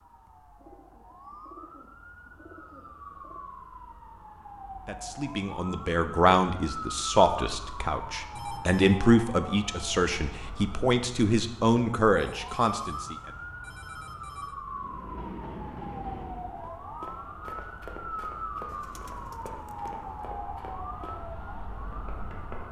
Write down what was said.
That sleeping on the bare ground is the softest couch, and in proof of each assertion, he points to his own courage, constancy, and